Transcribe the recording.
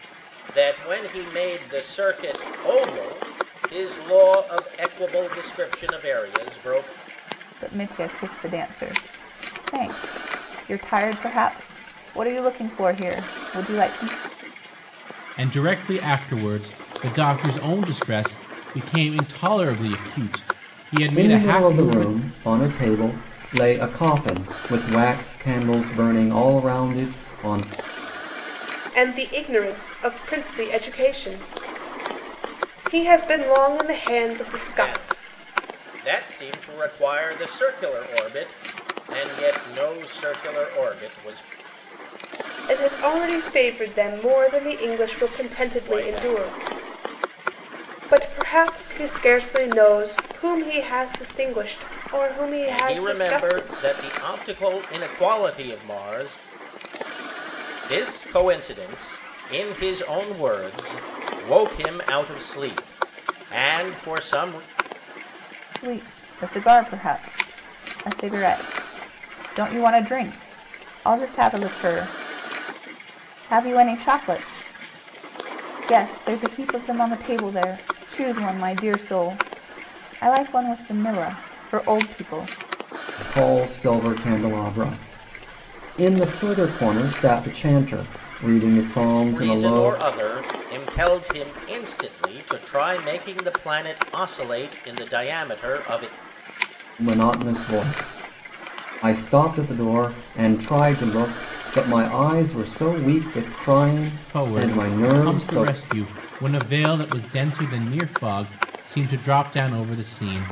that when he made the circuit oval, his law of equable description of areas broke. But Mitya kissed the dancer. Thanks. You're tired, perhaps? What are you looking for here? Would you like some? And directly afterwards, the doctor's own distress became intolerably acute. He had made a half of the room, on a table, lay a coffin with wax candles burning all around it on. And the ignorance of princely education. He has been long in the hands of the Scots. That seemed to require the circular orbit, and yet no circular orbit was. It has already favored them more than the English will contentedly endure. But perhaps he scarcely knows whom he has distinguished, or whom he has disgusted. He remembered that the optical inequality of Mars, this coincidence, in his own words, woke him out of sleep, and for some... Please, a cigar perhaps, a cigarette. Don't you want a drink? I'll just have a liqueur. Have you any chocolates? Yes, there's a heap of them on the table there. Choose one, my dear soul. I like one with vanilla, for old people. A tall silver candelabra. In the further corner sat the chanter, reading the Psalms in a low... or other impelled him instantly to try making the planet oscillate in the diameter of its monotonous voice. I stopped at the door and tried to look, but my eyes were so weak with crying, and my nerves so... rescue when a veil that was denser than mere fog seemed to drop down over the scene.